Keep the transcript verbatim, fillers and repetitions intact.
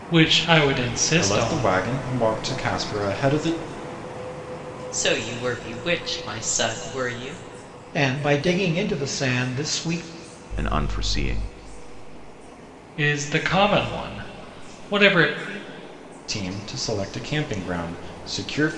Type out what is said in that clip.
Which I would insist on. I left on. the wagon and walked to Casper ahead of the... So you were bewitched, my son, were you? And by digging into the sand, this sweet... and unforeseeing. Is the common one. Whatever it... team to select a camping ground, secure